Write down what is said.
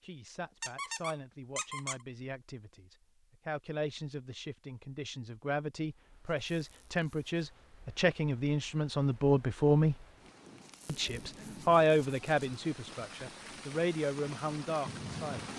She sat back, silently watching my busy activities. The calculations of the shifting conditions of gravity, pressures, temperatures, a checking of the instruments on the board before me. Ships high over the cabin superstructure, the radio room hung dark and silent.